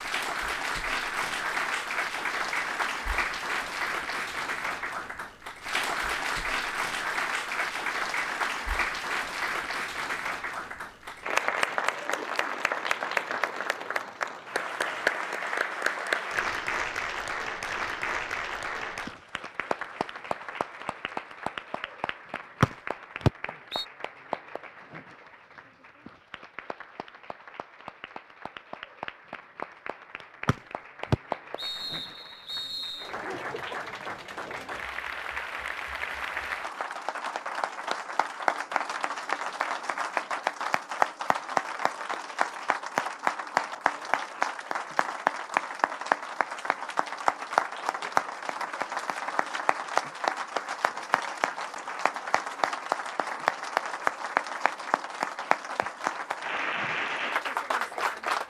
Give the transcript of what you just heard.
(no speech)